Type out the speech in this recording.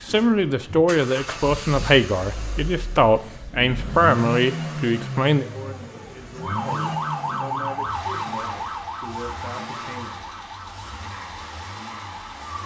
Similarly, the story of the expulsion of Hagar, it is thought, aims primarily to explain the origin of Israel's nomadic movement towards God's attainment.